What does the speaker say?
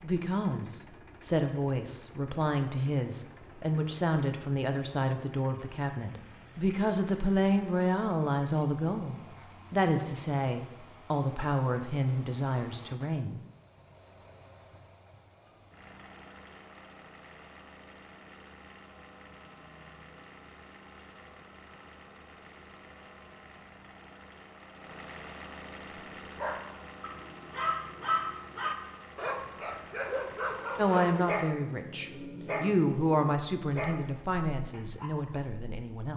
"Because," said a voice, replying to his, and which sounded from the other side of the door of the cabinet, "because at the Palais Royal lies all the gold. That is to say, all the power of him who desires to reign." "No, I am not very rich. You, who are my superintendent of finances, know it better than anyone else.